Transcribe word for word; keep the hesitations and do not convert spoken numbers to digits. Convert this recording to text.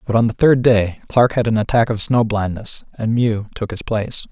But on the third day, Clark had an attack of snow blindness, and Mew took his place.